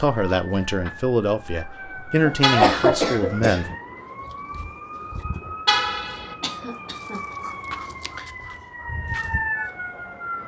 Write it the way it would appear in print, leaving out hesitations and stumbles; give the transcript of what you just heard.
saw her that winter in Philadelphia, entertaining a high school of men.